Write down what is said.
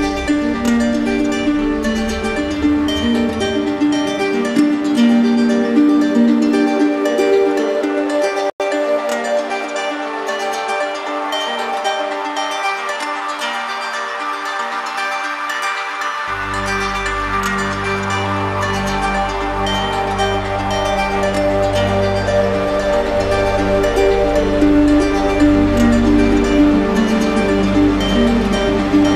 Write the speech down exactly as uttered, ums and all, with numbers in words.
(no speech)